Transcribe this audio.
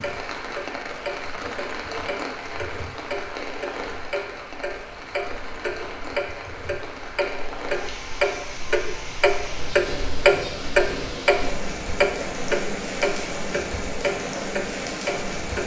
(no speech)